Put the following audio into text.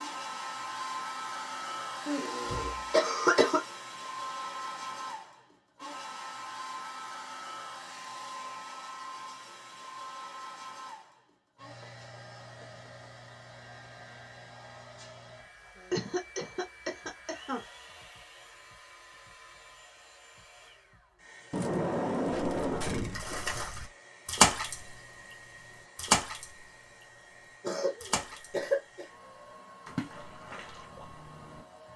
(no speech)